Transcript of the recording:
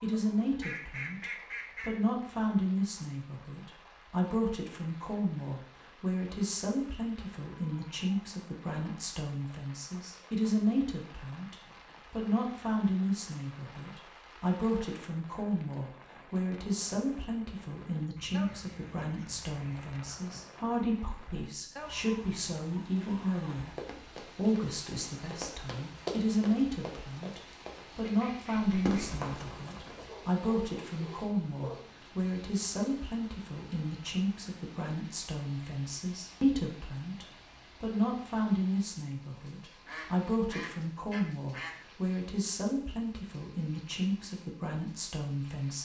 It is a native plant, but not found in this neighbourhood. I brought it from Cornwall, where it is so plentiful in the chinks of the granite stone fences. It is a native plant, but not found in this neighbourhood. I brought it from Cornwall, where it is so plentiful in the chinks of the granite stone fences. Hardy poppies should be sown even earlier. August is the best time. It is a native plant, but not found in this neighbourhood. I brought it from Cornwall, where it is so plentiful in the chinks of the granite stone fences. Native plant, but not found in this neighbourhood. I brought it from Cornwall, where it is so plentiful in the chinks of the granite stone fences.